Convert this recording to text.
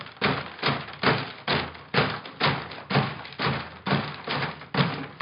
(no speech)